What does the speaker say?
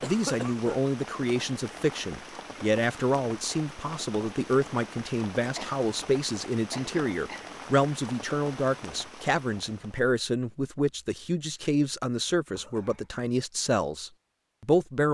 These I knew were only the creations of fiction, yet after all it seemed possible that the Earth might contain vast hollow spaces in its interior, realms of eternal darkness, caverns in comparison with which the hugest caves on the surface were but the tiniest cells. Both barrel